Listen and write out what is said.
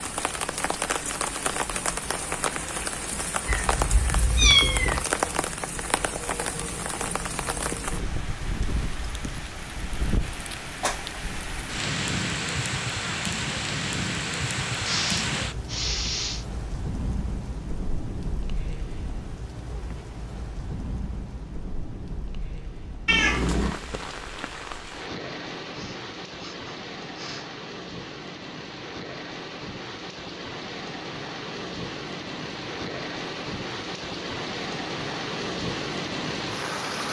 (no speech)